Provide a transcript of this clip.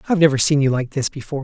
I've never seen you like this before.